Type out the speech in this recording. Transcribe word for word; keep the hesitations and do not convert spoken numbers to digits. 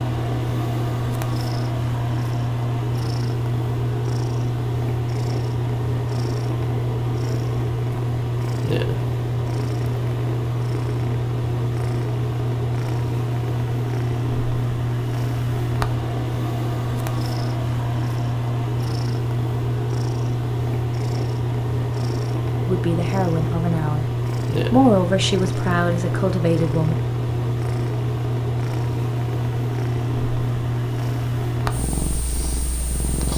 Would be the heroine of an hour. Yeah. Moreover, she was proud as a cultivated woman.